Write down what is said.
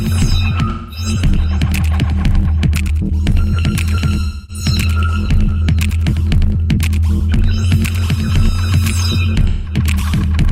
(no speech)